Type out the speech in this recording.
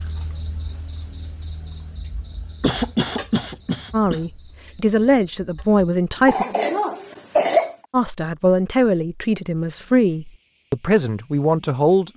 It is alleged that the boy was entitled. The master had voluntarily treated him as free. At present, we want to hold